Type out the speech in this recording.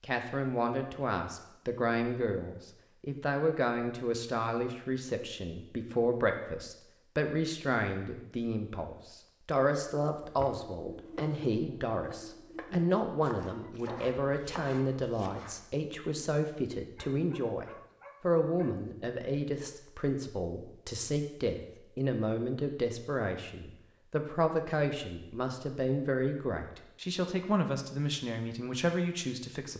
Katherine wanted to ask the Graham girls if they were going to a stylish reception before breakfast, but restrained the impulse. Doris loved Oswald, and he Doris, and not one of them would ever attain the delights each was so fitted to enjoy. For a woman of Edith's principle to seek death in a moment of desperation, the provocation must have been very great. She shall take one of us to the missionary meeting, whichever you choose to fix